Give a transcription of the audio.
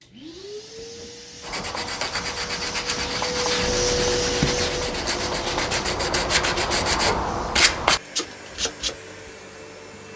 (no speech)